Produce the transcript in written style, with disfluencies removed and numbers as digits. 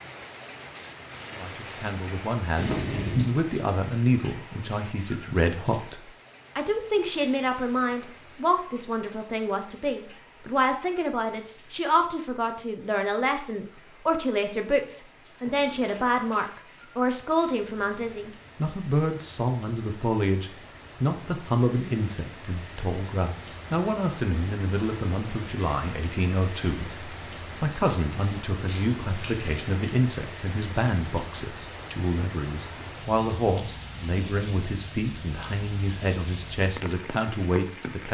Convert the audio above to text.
I took a candle with one hand, and with the other a needle, which I heated red hot. I don't think she had made up her mind what this wonderful thing was to be, but while thinking about it, she often forgot to learn a lesson, or to lace her boots, and then she had a bad mark, or a scolding from Aunt Izzie. Not a bird's song under the foliage, not the hum of an insect in the tall grass. Now one afternoon in the middle of the month of July, 1802, my cousin undertook a new classification of the insects in his bandboxes, jewel liveries, while the horse, neighbouring with his feet and hanging his head on his chest as a counterweight to the